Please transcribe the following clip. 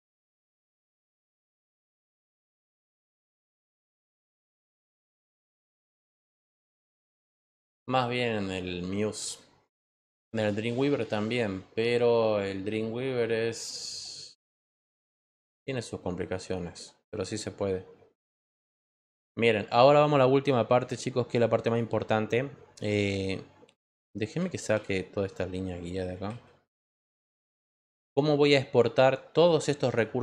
Más bien en el Muse. En el Dreamweaver también, pero el Dreamweaver tiene sus complicaciones, pero sí se puede. Miren, ahora vamos a la última parte, chicos, que es la parte más importante. Déjenme que saque toda esta línea guía de acá. ¿Cómo voy a exportar todos estos recursos